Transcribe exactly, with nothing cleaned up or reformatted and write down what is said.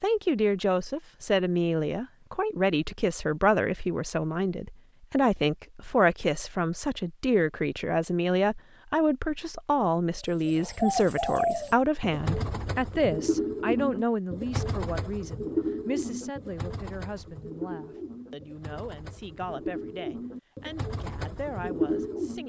"Thank you, dear Joseph," said Amelia, quite ready to kiss her brother if he were so minded; and I think, for a kiss from such a dear creature as Amelia, I would purchase all Mister Lee's conservatories out of hand. At this, I don't know in the least for what reason, Missus Sedley looked at her husband and laughed. "You know, and see Gollop every day, and gad, there I was, singing